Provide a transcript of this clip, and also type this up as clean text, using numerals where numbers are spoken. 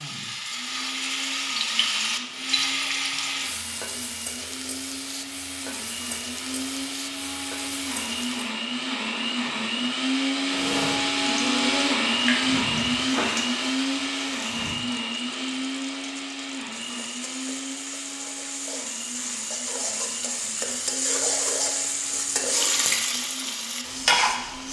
(no speech)